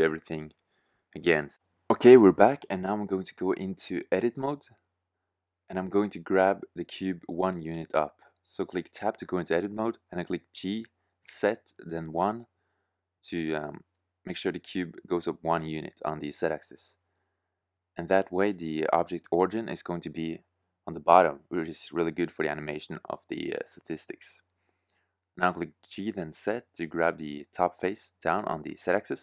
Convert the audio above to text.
everything again. Okay, we're back, and now I'm going to go into edit mode, and I'm going to grab the cube 1 unit up. So click tab to go into edit mode, and I click G, set, then 1 to make sure the cube goes up 1 unit on the z-axis. And that way the object origin is going to be on the bottom, which is really good for the animation of the statistics. Now click G, then set to grab the top face down on the z-axis.